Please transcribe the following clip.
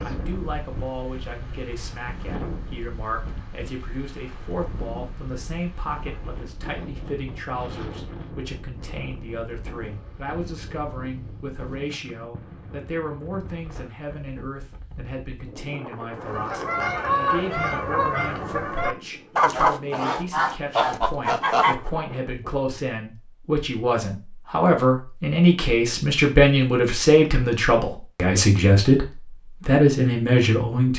"I do like a ball which I can get a smack at," he remarked, as he produced a fourth ball from the same pocket of his tightly fitting trousers which had contained the other three. But I was discovering, with Horatio, that there were more things in heaven and earth than had been contained in my philosophy. I gave him an overhand foot pitch, which would have made a decent catch for Point if Point had been close in, which he wasn't. However, in any case, Mr. Benyon would have saved him the trouble, I suggested. "That is in a measure owing